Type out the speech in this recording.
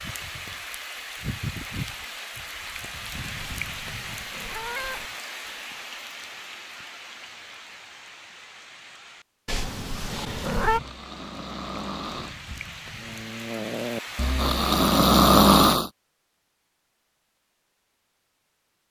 (no speech)